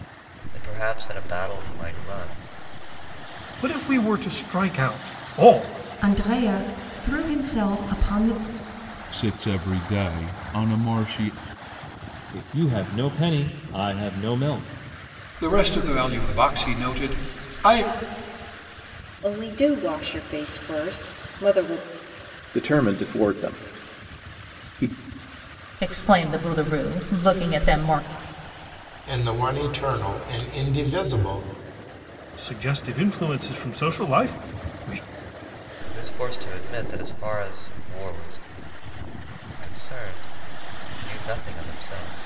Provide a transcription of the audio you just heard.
and perhaps in a battle he might run. What if we were to strike out, all? Andrea threw himself upon the... Sits every day on a marshy... If you have no penny, I have no milk. The rest of the value of the box, he noted, Only do wash your face first. Mother will... Determined to thwart them. Exclaimed the Boolooroo, looking at them more... And the one eternal and indivisible. Suggestive influences from social life? He was forced to admit that as far as war was concerned, he knew nothing of himself.